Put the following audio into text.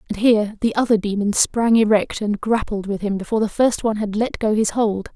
And here the other demon sprang erect and grappled with him before the first one had let go his hold.